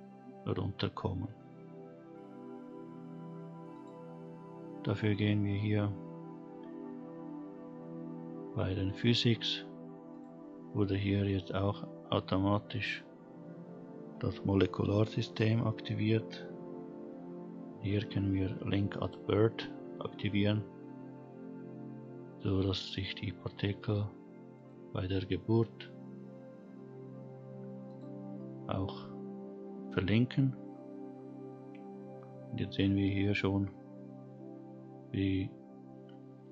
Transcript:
runterkommen. Dafür gehen wir hier bei den Physics, wurde hier jetzt auch automatisch das Molekularsystem aktiviert. Hier können wir Link at Birth aktivieren, so dass sich die Partikel bei der Geburt auch verlinken. Jetzt sehen wir hier schon, wie